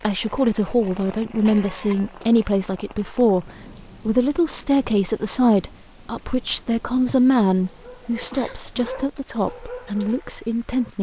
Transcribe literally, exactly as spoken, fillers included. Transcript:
I should call it a hall, though I don't remember seeing any place like it before, with a little staircase at the side, up which there comes a man who stops just at the top and looks intently.